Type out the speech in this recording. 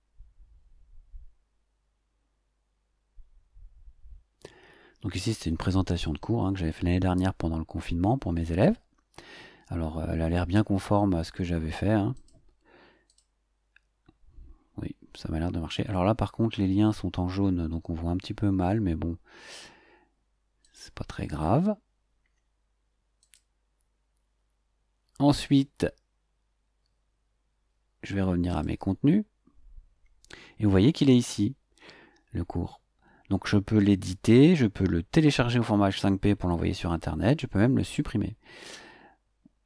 Donc ici, c'était une présentation de cours que j'avais fait l'année dernière pendant le confinement pour mes élèves. Alors, elle a l'air bien conforme à ce que j'avais fait. Oui, ça m'a l'air de marcher. Alors là, par contre, les liens sont en jaune, donc on voit un petit peu mal, mais bon, c'est pas très grave. Ensuite, je vais revenir à mes contenus. Et vous voyez qu'il est ici, le cours. Donc je peux l'éditer, je peux le télécharger au format H5P pour l'envoyer sur Internet, je peux même le supprimer.